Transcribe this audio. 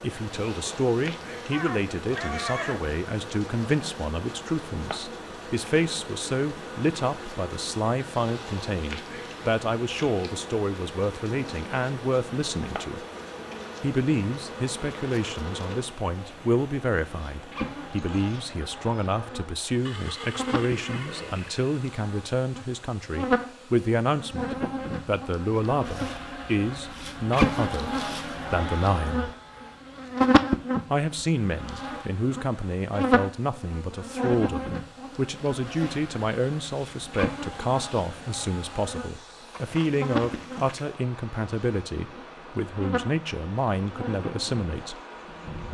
If he told a story, he related it in such a way as to convince one of its truthfulness. His face was so lit up by the sly fun it contained that I was sure the story was worth relating and worth listening to. He believes his speculations on this point will be verified. He believes he is strong enough to pursue his explorations until he can return to his country with the announcement that the Lualaba is none other than the Lion. I have seen men in whose company I felt nothing but a thraldom, which it was a duty to my own self-respect to cast off as soon as possible, a feeling of utter incompatibility with whose nature mine could never assimilate.